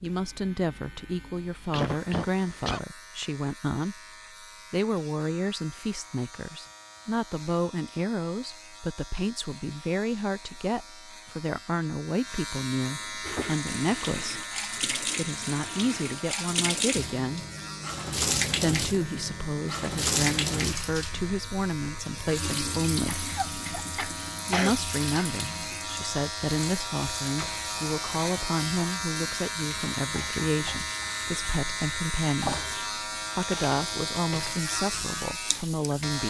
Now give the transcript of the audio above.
"You must endeavor to equal your father and grandfather," she went on. "They were warriors and feast makers. Not the bow and arrows, but the paints will be very hard to get, for there are no white people near. And the necklace, it is not easy to get one like it again." Then too he supposed that his grandmother referred to his ornaments and playthings only. "You must remember," she said, "that in this offering you will call upon him who looks at you from every creation, his pet and companion." Hakadah was almost inseparable from the loving beast.